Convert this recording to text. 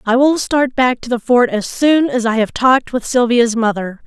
I will start back to the fort as soon as I have talked with Sylvia's mother.